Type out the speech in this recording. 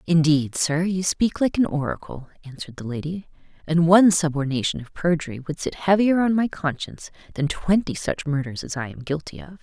"Indeed, sir, you speak like an oracle," answered the lady, "and one subornation of perjury would sit heavier on my conscience than 20 such murders as I am guilty of."